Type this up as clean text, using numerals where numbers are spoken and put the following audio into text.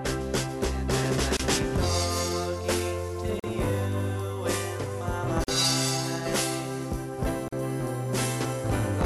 (no speech)